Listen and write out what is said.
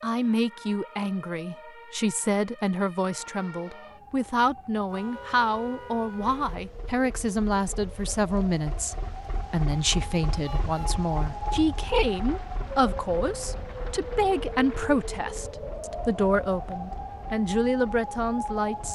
"I make you angry," she said, and her voice trembled, without knowing how or why. Paroxysm lasted for several minutes, and then she fainted once more. "She came, of course, to beg and protest." The door opened, and Julie Le Breton's light